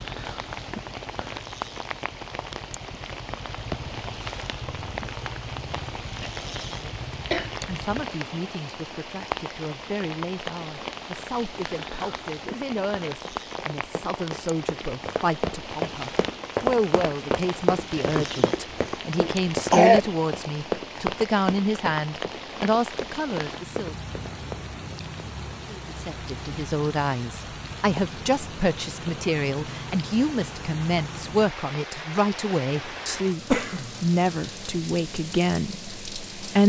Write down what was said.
Some of these meetings were protracted to a very late hour. The South is impulsive, is in earnest, and the Southern soldiers will fight to conquer. Well, the case must be urgent. And he came slowly towards me, took the gown in his hand, and asked the colour of the silk. So deceptive to his old eyes. I have just purchased material, and you must commence work on it right away. Sleep, never to wake again.